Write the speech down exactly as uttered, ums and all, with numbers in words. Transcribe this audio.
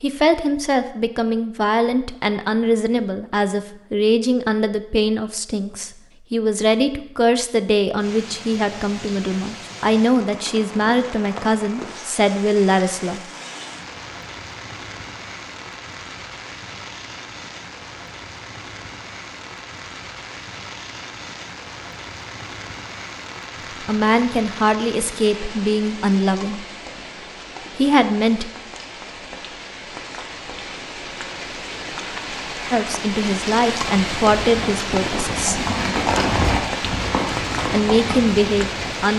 He felt himself becoming violent and unreasonable, as if raging under the pain of stings. He was ready to curse the day on which he had come to Middlemarch. "I know that she is married to my cousin," said Will Ladislaw. A man can hardly escape being unloving. He had meant into his life and thwarted his purposes, and make him behave